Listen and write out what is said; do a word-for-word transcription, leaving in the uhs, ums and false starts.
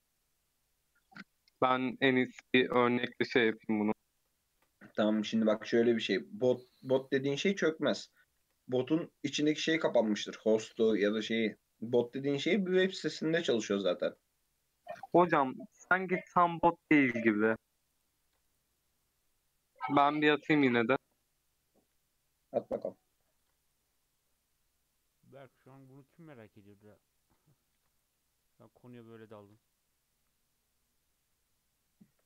Ben en iyisi bir örnekle şey yapayım bunu. Tamam, şimdi bak şöyle bir şey. Bot bot dediğin şey çökmez. Botun içindeki şey kapanmıştır. Host'u ya da şeyi. Bot dediğin şey bir web sitesinde çalışıyor zaten. Hocam sanki tam bot değil gibi. Ben bir atayım yine de. At bakalım. Berk, şu an bunu kim merak ediyordu ya? Sen konuya böyle daldın.